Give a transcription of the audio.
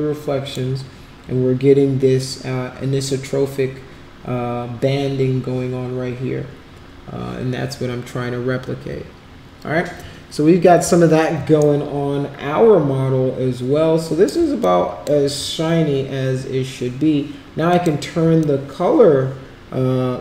reflections, and we're getting this anisotrophic banding going on right here, and that's what I'm trying to replicate. All right, so we've got some of that going on our model as well. So this is about as shiny as it should be. Now I can turn the color